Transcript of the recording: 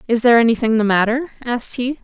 "Is there anything the matter?" asked he.